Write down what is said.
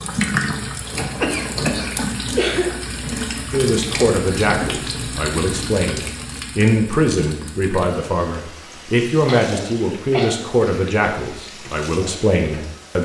Through this court of the jackals, I will explain. In prison, replied the farmer. If your majesty will clear this court of the jackals, I will explain.